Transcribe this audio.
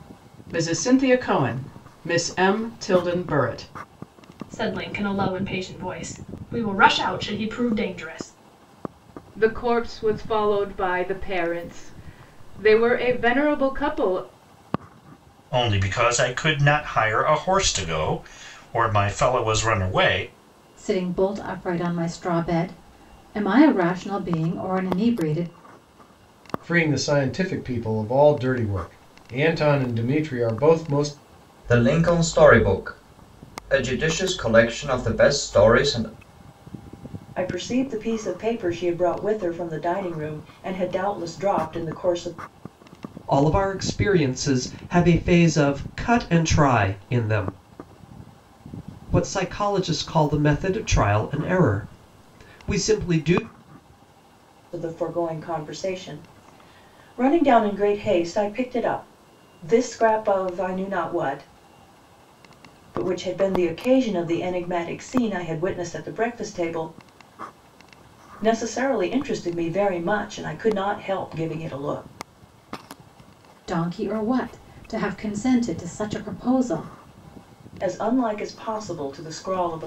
Mrs. Cynthia Cohen. Miss M. Tilden Burritt, said Link in a low, impatient voice. We will rush out should he prove dangerous. The corpse was followed by the parents. They were a venerable couple. Only because I could not hire a horse to go, or my fellow was run away. Sitting bolt upright on my straw bed. Am I a rational being or an inebriated? Freeing the scientific people of all dirty work. Anton and Dmitri are both most... The Lincoln Storybook. A judicious collection of the best stories and... I perceived the piece of paper she had brought with her from the dining room and had doubtless dropped in the course of... All of our experiences have a phase of cut and try in them. What psychologists call the method of trial and error. We simply do... the foregoing conversation. Running down in great haste, I picked it up. This scrap of I knew not what, but which had been the occasion of the enigmatic scene I had witnessed at the breakfast table, necessarily interested me very much, and I could not help giving it a look. Donkey or what, to have consented to such a proposal? As unlike as possible to the scrawl of